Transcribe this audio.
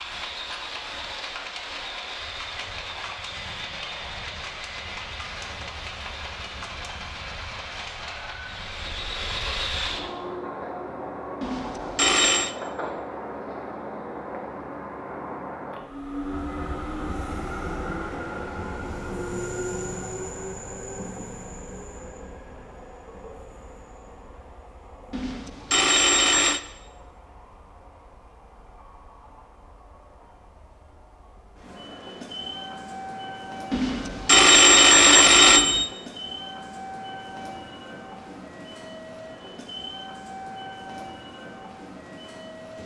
(no speech)